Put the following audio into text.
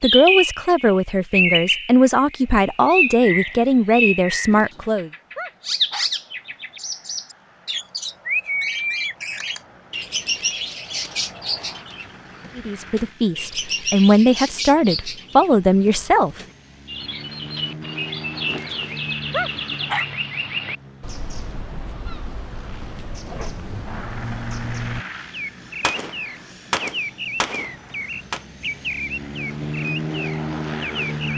The girl was clever with her fingers and was occupied all day with getting ready their smart clothes. For the feast, and when they have started, follow them yourself.